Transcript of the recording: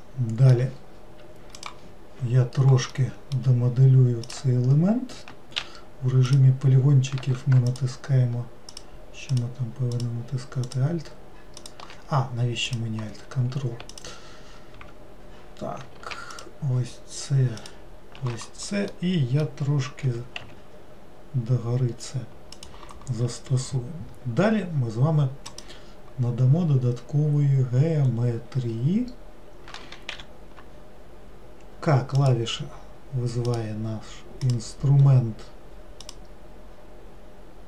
Далі я трошки домоделюю цей елемент. У режимі полігончиків ми натискаємо, що ми там повинні натискати Alt. Навіщо мені Alt? Ctrl. Так, ось це, і я трошки догори це застосую. Далі ми з вами надамо додаткової геометрії. К-клавіша визиває наш інструмент